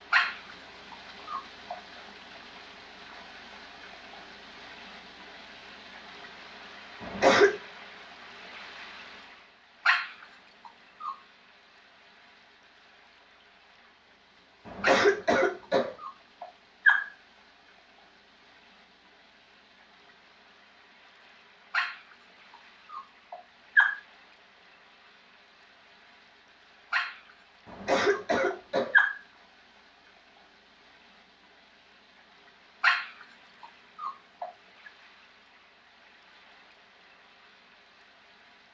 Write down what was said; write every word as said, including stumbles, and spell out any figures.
(no speech)